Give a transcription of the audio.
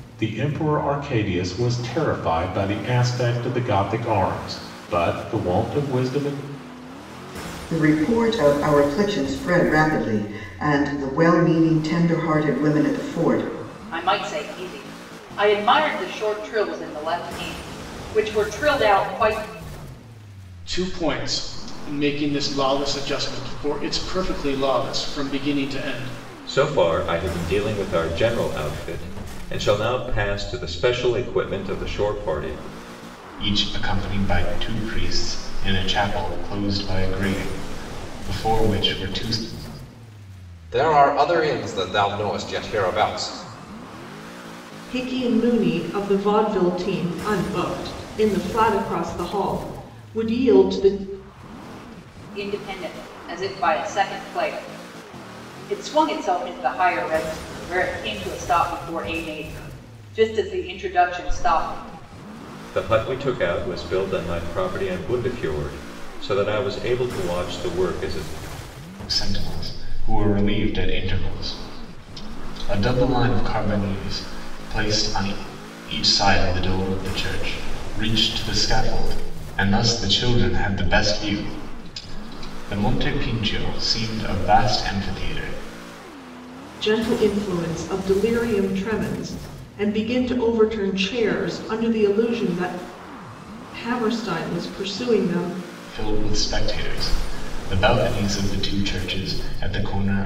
The Emperor Arcadius was terrified by the aspect of the Gothic arms, but the want of wisdom and... The report of our affliction spread rapidly, and the well-meaning, tender-hearted women at the fort... I might say easy. I admired the short trills in the left hand, which were trilled out quite... 2 points in making this lawless adjustment, for it's perfectly lawless from beginning to end. So far, I have been dealing with our general outfit, and shall now pass to the special equipment of the shore party. Each accompanied by 2 priests in a chapel closed by a grating, before which were 2... There are other inns than thou knowest yet hereabouts. Hickey and Mooney of the vaudeville team, unbooked, in the flat across the hall, would yield to the... Independent, as if by a second player. It swung itself into the higher register, where it came to a stop before A major, just as the introduction stopped. The hut we took out was built on my property on Bundefjord, so that I was able to watch the work as it... Sentinels, who were relieved at intervals. A double line of carbineers, placed on each side of the door of the church, reached to the scaffold, and thus the children had the best view. The Monte Pincio seemed a vast amphitheater. Gentle influence of delirium tremens, and begin to overturn chairs under the illusion that Hammerstein was pursuing them. Filled with spectators, the balconies of the 2 churches at the corner